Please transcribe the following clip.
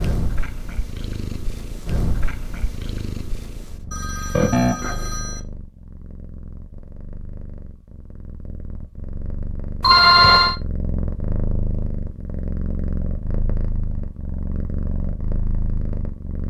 (no speech)